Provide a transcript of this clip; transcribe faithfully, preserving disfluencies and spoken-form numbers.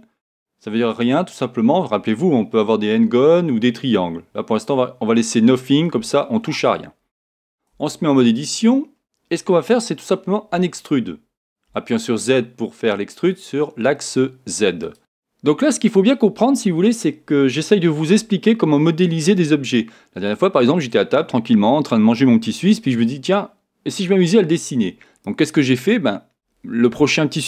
Ça veut dire rien, tout simplement. Rappelez-vous, on peut avoir des n-gon ou des triangles. Là, pour l'instant, on va, on va laisser nothing, comme ça, on touche à rien. On se met en mode édition. Et ce qu'on va faire, c'est tout simplement un extrude. Appuyons sur Z pour faire l'extrude sur l'axe Z. Donc là, ce qu'il faut bien comprendre, si vous voulez, c'est que j'essaye de vous expliquer comment modéliser des objets. La dernière fois, par exemple, j'étais à table, tranquillement, en train de manger mon petit suisse, puis je me dis, tiens, et si je m'amusais à le dessiner? Donc qu'est-ce que j'ai fait? Ben, le prochain petit